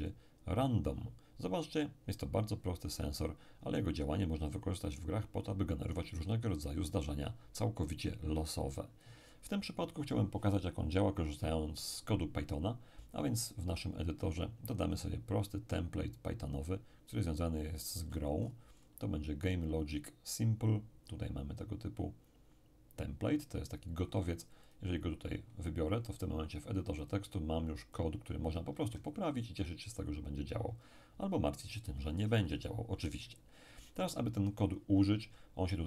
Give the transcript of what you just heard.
random. Zobaczcie, jest to bardzo prosty sensor, ale jego działanie można wykorzystać w grach po to, aby generować różnego rodzaju zdarzenia całkowicie losowe. W tym przypadku chciałbym pokazać, jak on działa, korzystając z kodu Pythona, a więc w naszym edytorze dodamy sobie prosty template pythonowy, który związany jest z grą. To będzie Game Logic Simple. Tutaj mamy tego typu template, to jest taki gotowiec. Jeżeli go tutaj wybiorę, to w tym momencie w edytorze tekstu mam już kod, który można po prostu poprawić i cieszyć się z tego, że będzie działał. Albo martwić się tym, że nie będzie działał, oczywiście. Teraz, aby ten kod użyć, on się tutaj